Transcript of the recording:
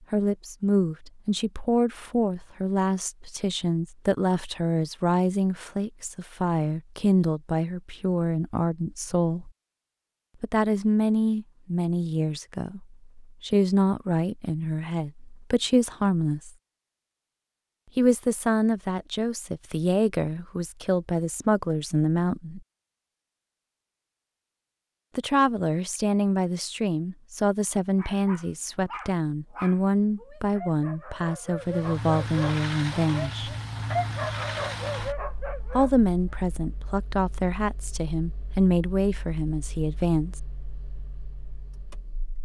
Her lips moved, and she poured forth her last petitions that left her as rising flakes of fire kindled by her pure and ardent soul. But that is many, many years ago. She is not right in her head, but she is harmless. He was the son of that Joseph the Jaeger who was killed by the smugglers in the mountain. The traveler, standing by the stream, saw the 7 pansies swept down and one by one pass over the revolving wheel and vanish. All the men present plucked off their hats to him and made way for him as he advanced.